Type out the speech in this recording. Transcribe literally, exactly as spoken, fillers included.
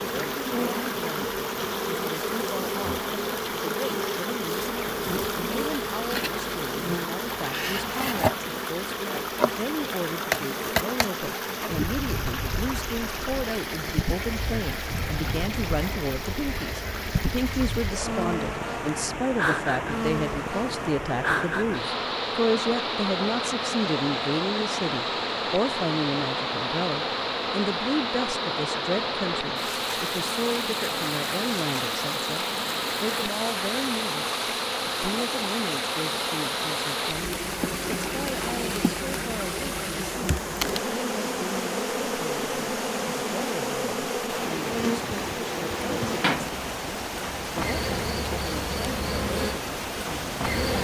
poured out into the open plain and began to run toward the Pinkies. The Pinkies were despondent, in spite of the fact that they had repulsed the attack of the Blues, for as yet they had not succeeded in gaining the city or finding a magic umbrella, and the blue dust of this dread country, which was so different from their own land of sunset, made them all very nervous. And with the mermaids gave it to the closer friend, the sky all was so far away from the sea,